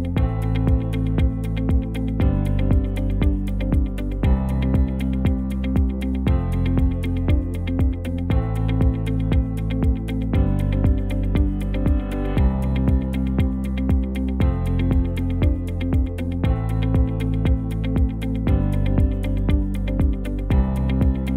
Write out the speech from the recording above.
(no speech)